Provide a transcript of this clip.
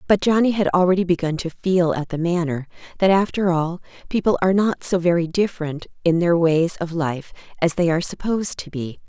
But Johnny had already begun to feel at the manor that, after all, people are not so very different in their ways of life as they are supposed to be.